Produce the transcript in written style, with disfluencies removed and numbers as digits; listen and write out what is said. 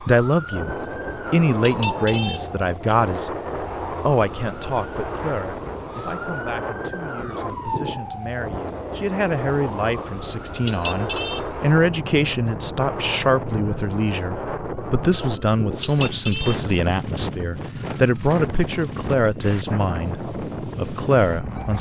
And I love you. Any latent grayness that I've got is... Oh, I can't talk, but Clara, if I come back in 2 years in a position to marry you... She had had a harried life from 16 on, and her education had stopped sharply with her leisure. But this was done with so much simplicity and atmosphere that it brought a picture of Clara to his mind, of Clara on